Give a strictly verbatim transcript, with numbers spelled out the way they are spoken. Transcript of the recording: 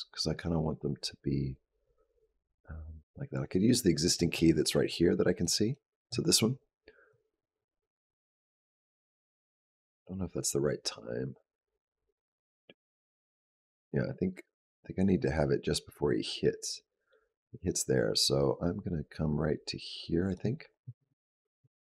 because I kind of want them to be um, like that. I could use the existing key that's right here that I can see. So this one. I don't know if that's the right time. Yeah, I think I think I need to have it just before he hits. He hits there. So I'm going to come right to here, I think.